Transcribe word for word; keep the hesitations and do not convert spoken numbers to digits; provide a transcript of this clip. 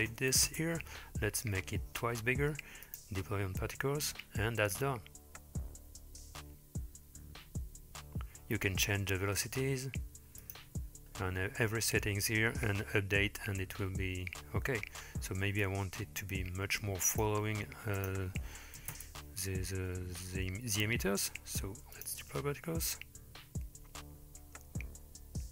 this here, let's make it twice bigger, deploy on particles, and that's done. You can change the velocities on every settings here and update, and it will be okay. So maybe I want it to be much more following uh, the, the, the, the emitters. So let's deploy particles.